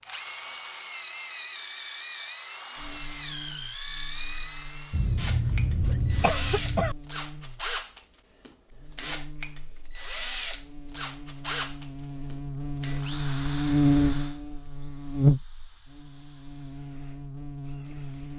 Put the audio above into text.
(no speech)